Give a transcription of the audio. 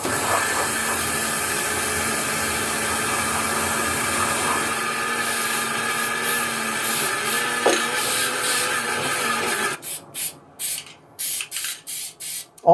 (no speech)